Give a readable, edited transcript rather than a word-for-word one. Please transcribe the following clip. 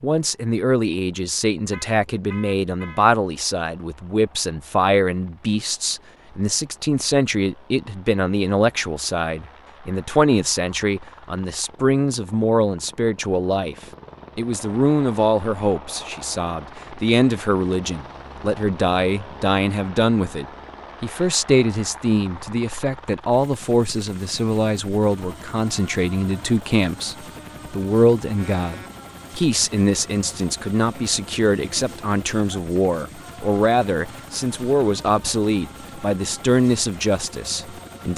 Once in the early ages, Satan's attack had been made on the bodily side with whips and fire and beasts. In the 16th century, it had been on the intellectual side. In the 20th century, on the springs of moral and spiritual life. It was the ruin of all her hopes, she sobbed, the end of her religion. Let her die and have done with it. He first stated his theme to the effect that all the forces of the civilized world were concentrating into two camps, the world and God. Peace in this instance could not be secured except on terms of war, or rather, since war was obsolete, by the sternness of justice. In